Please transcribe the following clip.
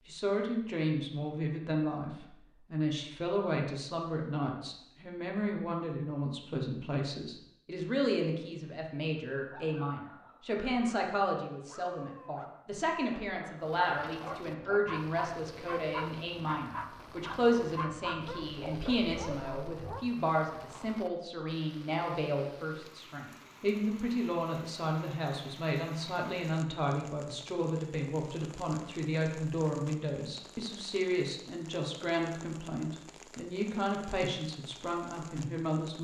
She saw it in dreams more vivid than life, and as she fell away to slumber at nights, her memory wandered in all its pleasant places. It is really in the keys of F major, A minor. Chopin's psychology was seldom at fault. The second appearance of the latter leads to an urging, restless coda in A minor, which closes in the same key and pianissimo with a few bars of the simple, serene, now veiled first string. Even the pretty lawn at the side of the house was made unsightly and untidy by the straw that had been wafted upon it through the open door and windows. This was serious and just ground of complaint. A new kind of patience had sprung up in her mother's